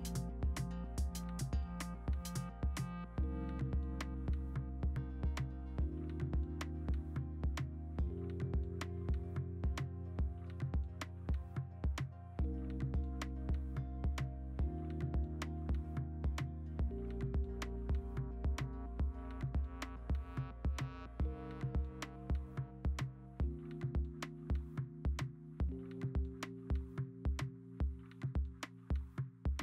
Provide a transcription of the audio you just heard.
(no speech)